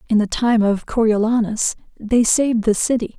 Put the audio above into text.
In the time of Coriolanus, they saved the city.